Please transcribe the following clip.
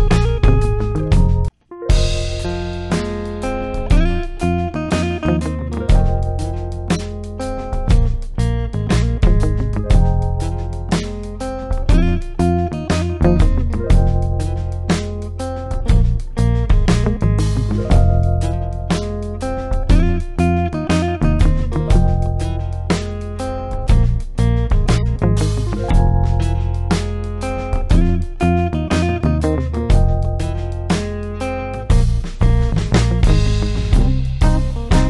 (no speech)